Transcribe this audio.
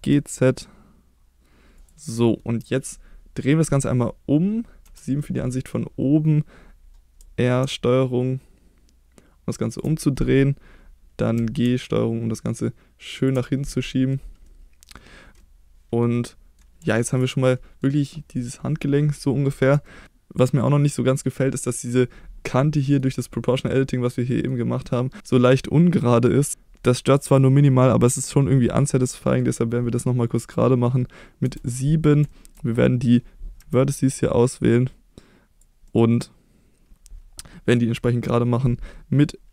GZ. So, und jetzt drehen wir das Ganze einmal um. 7 für die Ansicht von oben. R, Steuerung, um das Ganze umzudrehen. Dann G, Steuerung, um das Ganze schön nach hinten zu schieben. Und ja, jetzt haben wir schon mal wirklich dieses Handgelenk so ungefähr. Was mir auch noch nicht so ganz gefällt, ist, dass diese Kante hier durch das Proportional Editing, was wir hier eben gemacht haben, so leicht ungerade ist. Das stört zwar nur minimal, aber es ist schon irgendwie unsatisfying, deshalb werden wir das nochmal kurz gerade machen mit 7. Wir werden die Vertices hier auswählen und werden die entsprechend gerade machen mit